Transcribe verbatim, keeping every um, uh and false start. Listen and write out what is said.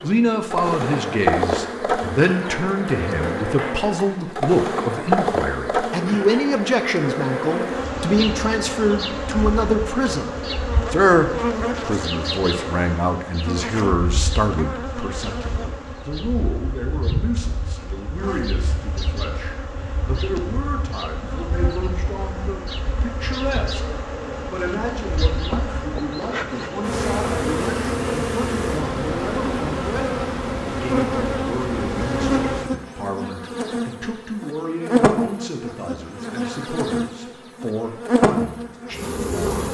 Lena followed his gaze, then turned to him with a puzzled look of inquiry. Have you any objections, Mankel, to being transferred to another prison? Sir, the prisoner's voice rang out and his hearers started perceptibly. As a rule, they were a nuisance and a weariness to the flesh, but there were times when they verged on the picturesque. But imagine what life would be like if one saw the direction and looking on the Parliament, it took to orient their own sympathizers and supporters for